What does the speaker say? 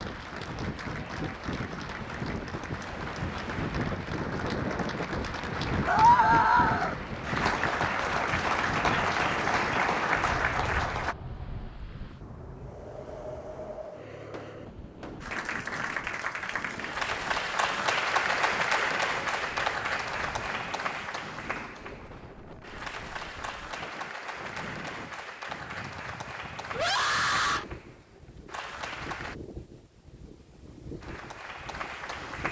(no speech)